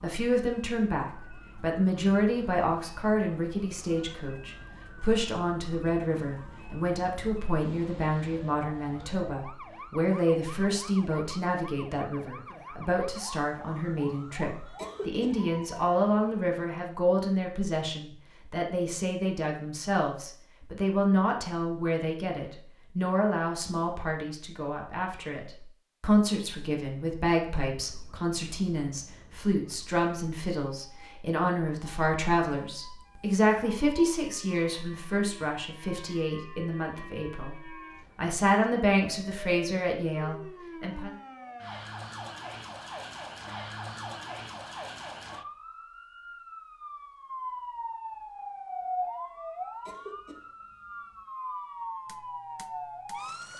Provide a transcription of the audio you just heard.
A few of them turned back, but the majority, by ox cart and rickety stagecoach, pushed on to the Red River and went up to a point near the boundary of modern Manitoba, where lay the first steamboat to navigate that river, about to start on her maiden trip. The Indians all along the river have gold in their possession that they say they dug themselves, but they will not tell where they get it, nor allow small parties to go up after it. Concerts were given with bagpipes, concertinas, flutes, drums, and fiddles in honor of the far travelers. Exactly 56 years from the first rush of '58 in the month of April, I sat on the banks of the Fraser at Yale and